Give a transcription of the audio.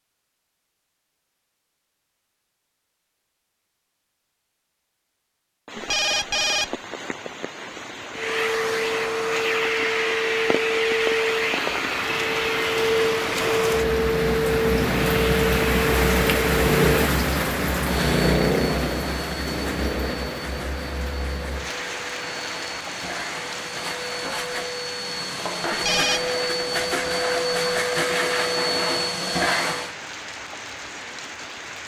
(no speech)